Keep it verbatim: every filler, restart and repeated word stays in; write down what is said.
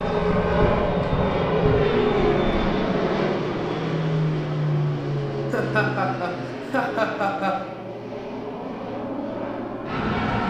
(no speech)